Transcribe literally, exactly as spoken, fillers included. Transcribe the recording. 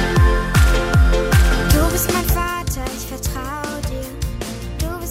(no speech)